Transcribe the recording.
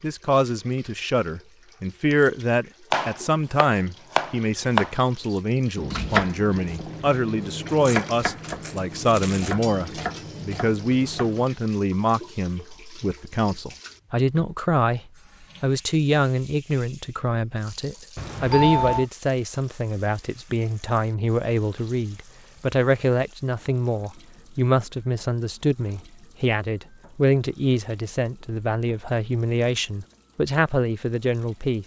This causes me to shudder, and fear that at some time he may send a council of angels upon Germany, utterly destroying us like Sodom and Gomorrah, because we so wantonly mock him with the council. I did not cry. I was too young and ignorant to cry about it. I believe I did say something about its being time he were able to read, but I recollect nothing more. You must have misunderstood me, he added, willing to ease her descent to the valley of her humiliation, but happily for the general peace,